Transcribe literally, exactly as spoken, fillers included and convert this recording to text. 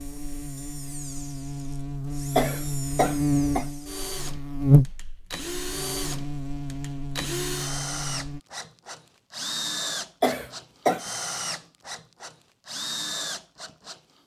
(no speech)